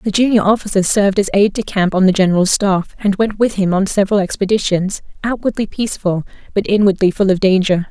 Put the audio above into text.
The junior officer served as aide-de-camp on the general's staff and went with him on several expeditions, outwardly peaceful, but inwardly full of danger.